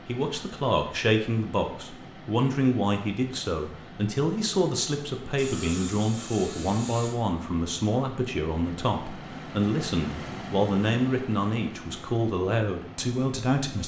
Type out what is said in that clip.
He watched the clerk shaking the box, wondering why he did so, until he saw the slips of paper being drawn forth one by one from the small aperture on the top, and listened while the name written on each was called aloud. "Too well to doubt it, Mr.